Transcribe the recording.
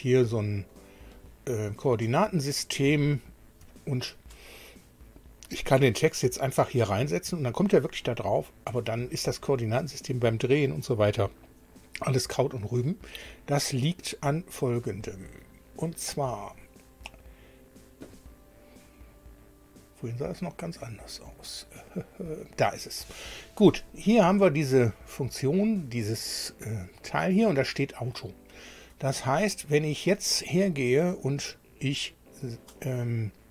hier so ein Koordinatensystem und ich kann den Text jetzt einfach hier reinsetzen und dann kommt er wirklich da drauf, aber dann ist das Koordinatensystem beim Drehen und so weiter alles Kraut und Rüben. Das liegt an Folgendem. Und zwar, vorhin sah es noch ganz anders aus. Da ist es. Gut, hier haben wir diese Funktion, dieses Teil hier und da steht Auto. Das heißt, wenn ich jetzt hergehe und ich